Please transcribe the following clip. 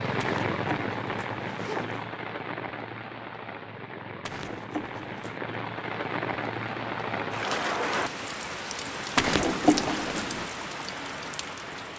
(no speech)